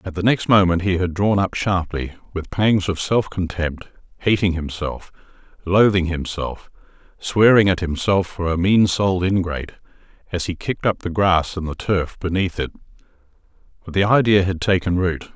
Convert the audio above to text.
At the next moment he had drawn up sharply, with pangs of self-contempt, hating himself, loathing himself, swearing at himself for a mean-souled ingrate, as he kicked up the grass and the turf beneath it. But the idea had taken root,